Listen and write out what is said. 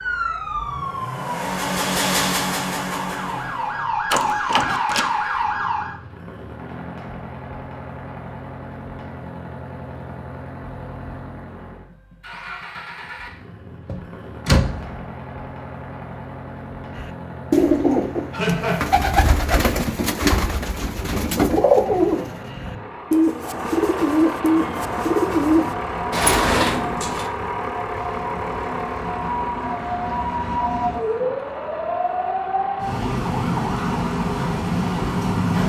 (no speech)